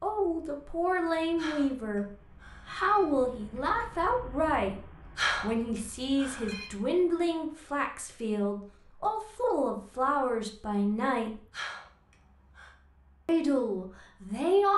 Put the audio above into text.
Oh, the poor lame weaver. How will he laugh outright when he sees his dwindling flax field all full of flowers by night? Idle, they